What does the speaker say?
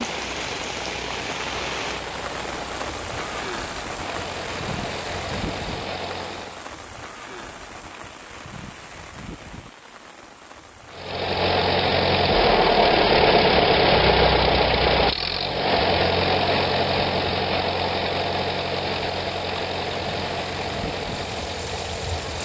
(no speech)